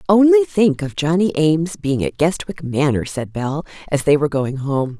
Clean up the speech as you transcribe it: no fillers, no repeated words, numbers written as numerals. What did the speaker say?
"Only think of Johnny Ames being at Guestwick Manor," said Belle, as they were going home.